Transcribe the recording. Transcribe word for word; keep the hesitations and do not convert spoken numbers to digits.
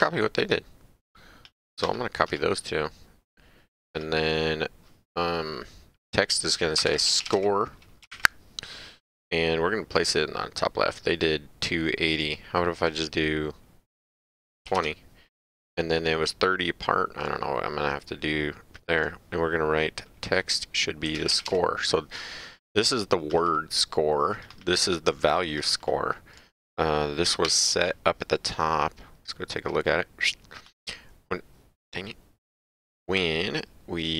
copy what they did. So I'm going to copy those two. And then um, text is going to say score. And we're going to place it on the top left. They did two eighty. How about if I just do twenty? And then it was thirty apart. I don't know what I'm going to have to do there. And we're going to write text should be the score. So this is the word score. This is the value score. Uh, this was set up at the top. Let's go take a look at it. When, dang it. When we